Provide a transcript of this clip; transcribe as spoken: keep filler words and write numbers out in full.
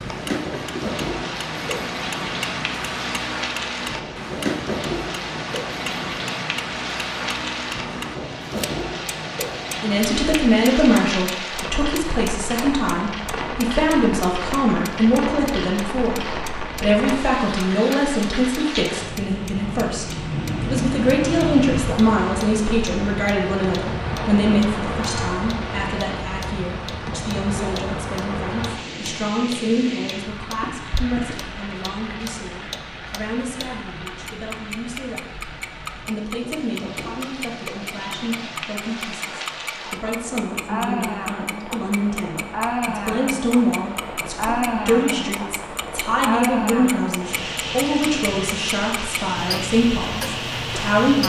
In answer to the command of the marshal, who took his place a second time, he found himself calmer and more collected than before, but every faculty no less intensely fixed than it had been at first. It was with a great deal of interest that Miles and his patron regarded one another when they met for the first time after that half year which the young soldier had spent in France. The strong, slim hands were clasped and rested on the long blue sleeve, around the scab of which the belt was loosely wrapped, and the plates of maple hotly reflected in flashing, broken pieces. The bright sunlight from the London town, its blank stone wall, its crooked, dirty streets, its high gabled wooden houses, over which rose the sharp spire of Saint Paul's, towering